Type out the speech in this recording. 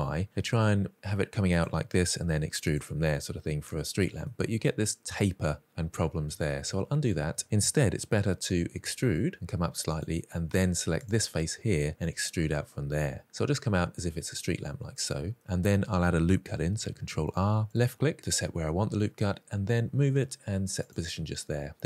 They try and have it coming out like this and then extrude from there sort of thing for a street lamp, but you get this taper and problems there. So I'll undo that. Instead, it's better to extrude and come up slightly and then select this face here and extrude out from there. So I'll just come out as if it's a street lamp like so. And then I'll add a loop cut in. So Control R, left click to set where I want the loop cut, and then move it and set the position just there.